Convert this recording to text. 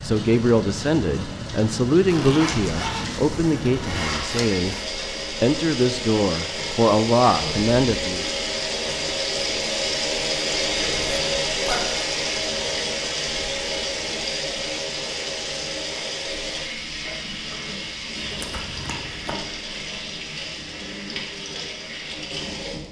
So Gabriel descended, and saluting Bulukiya, opened the gate to him, saying, Enter this door, for Allah commandeth you.